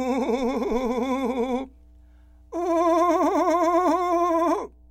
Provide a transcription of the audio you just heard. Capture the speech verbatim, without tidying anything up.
(no speech)